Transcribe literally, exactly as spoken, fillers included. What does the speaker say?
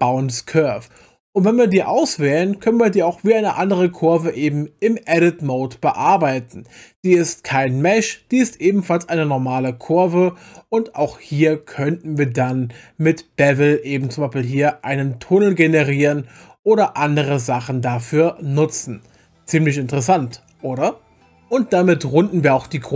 Bounce Curve. Und wenn wir die auswählen, können wir die auch wie eine andere Kurve eben im Edit Mode bearbeiten. Die ist kein Mesh, die ist ebenfalls eine normale Kurve und auch hier könnten wir dann mit Bevel eben zum Beispiel hier einen Tunnel generieren oder andere Sachen dafür nutzen. Ziemlich interessant, oder? Und damit runden wir auch die